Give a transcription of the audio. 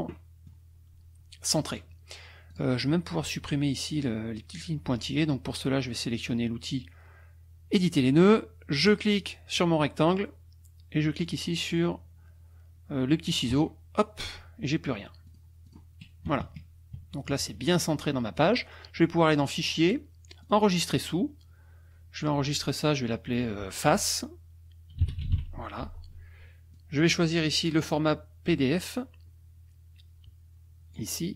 centré. Je vais même pouvoir supprimer ici les petites lignes pointillées. Donc pour cela, je vais sélectionner l'outil éditer les nœuds. Je clique sur mon rectangle et je clique ici sur le petit ciseau. Hop, et j'ai plus rien. Voilà. Donc là, c'est bien centré dans ma page. Je vais pouvoir aller dans Fichier, Enregistrer sous. Je vais enregistrer ça, je vais l'appeler face. Voilà. Je vais choisir ici le format PDF. Ici.